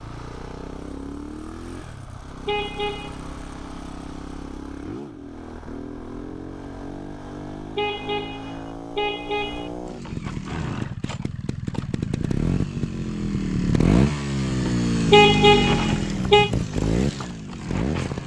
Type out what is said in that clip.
(no speech)